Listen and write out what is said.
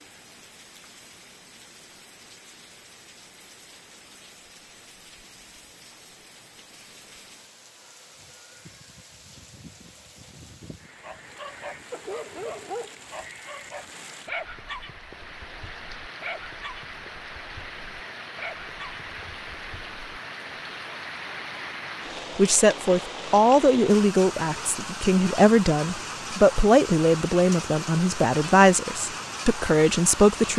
which set forth all the illegal acts that the king had ever done, but politely laid the blame of them on his bad advisors, took courage and spoke the truth